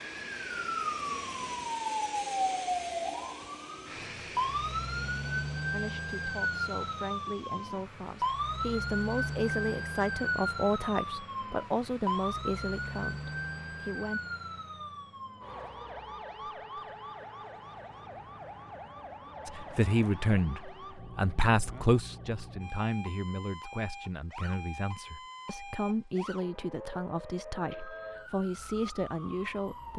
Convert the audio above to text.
Managed to talk so frankly and so fast. He is the most easily excited of all types, but also the most easily calmed. He went. That he returned, and passed close just in time to hear Millard's question and Kennedy's answer. Come easily to the tongue of this type, for he sees the unusual,